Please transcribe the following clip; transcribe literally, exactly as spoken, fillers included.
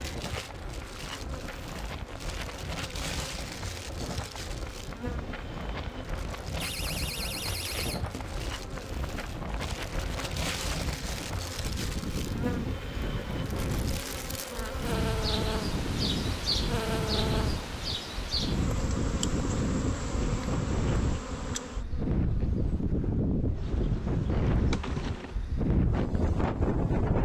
(no speech)